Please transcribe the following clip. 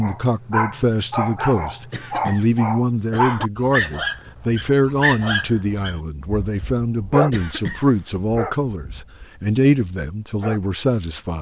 the cockboat fast to the coast, and leaving one therein to guard it, they fared on into the island, where they found abundance of fruits of all colours, and ate of them till they were satisfied.